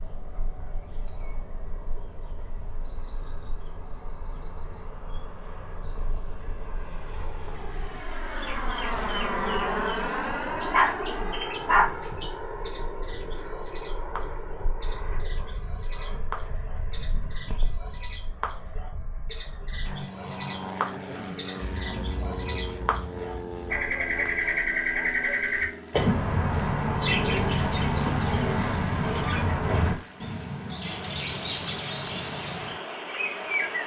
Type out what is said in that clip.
(no speech)